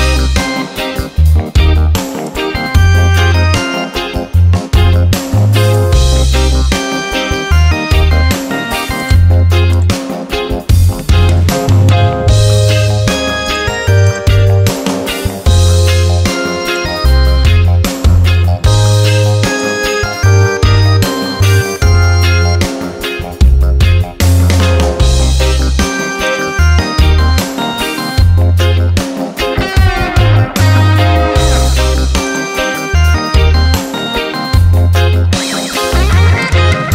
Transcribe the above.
(no speech)